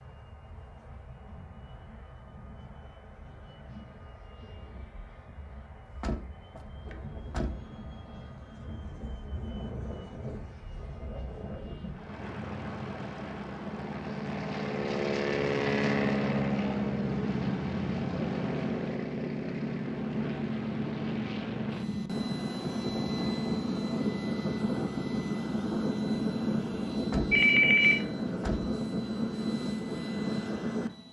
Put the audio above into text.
(no speech)